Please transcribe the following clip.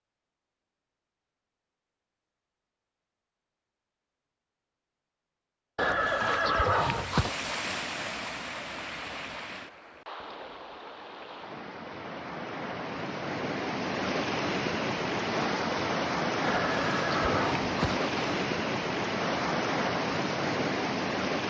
(no speech)